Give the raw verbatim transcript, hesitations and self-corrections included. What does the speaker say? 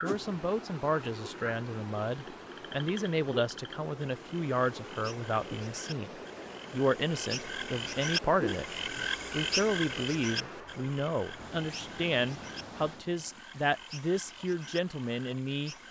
There were some boats and barges astrand in the mud, and these enabled us to come within a few yards of her without being seen. You are innocent of any part in it. We thoroughly believe we know, understand how 'tis that this here gentleman and me